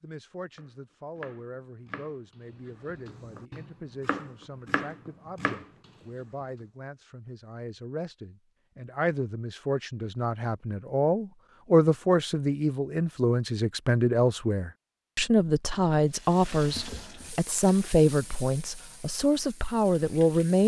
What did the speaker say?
The misfortunes that follow wherever he goes may be averted by the interposition of some attractive object, whereby the glance from his eye is arrested, and either the misfortune does not happen at all, or the force of the evil influence is expended elsewhere. The action of the tides offers, at some favored points, a source of power that will remain